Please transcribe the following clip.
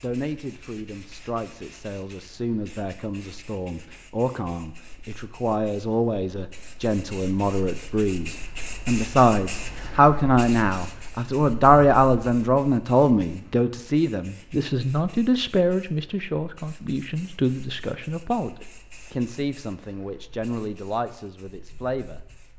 Donated freedom strikes its sails as soon as there comes a storm or calm. It requires always a gentle and moderate breeze. And besides, how can I now, after what Darya Alexandrovna told me, go to see them? This is not to disparage Mr. Shaw's contributions to the discussion of politics. Conceive something which generally delights us with its flavour.